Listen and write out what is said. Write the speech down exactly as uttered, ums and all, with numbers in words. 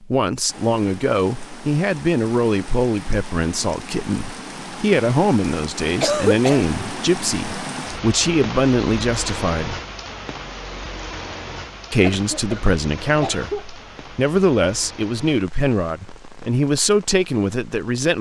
Once, long ago, he had been a roly-poly pepper and salt kitten. He had a home in those days and a name, Gypsy, which he abundantly justified. Occasions to the present encounter. Nevertheless, it was new to Penrod, and he was so taken with it that resentment